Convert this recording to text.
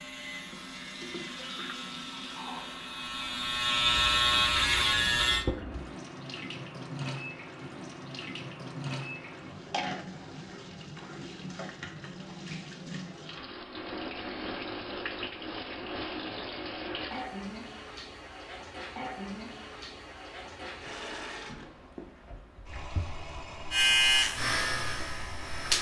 (no speech)